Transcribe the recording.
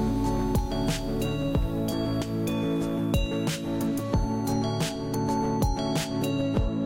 (no speech)